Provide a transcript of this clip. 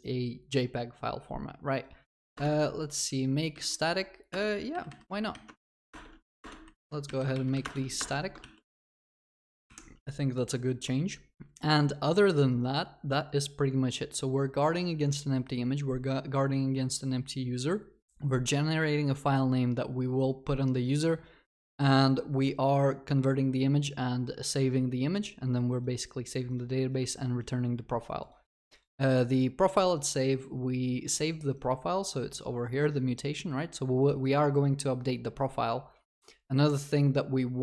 a JPEG file format, right? Let's see, make static. Yeah, why not? Let's go ahead and make these static. I think that's a good change. And other than that, that is pretty much it. So we're guarding against an empty image. We're guarding against an empty user. We're generating a file name that we will put on the user. And we are converting the image and saving the image. And then we're basically saving the database and returning the profile. The profile at save, we saved the profile. So it's over here, the mutation, right? So we are going to update the profile. Another thing that we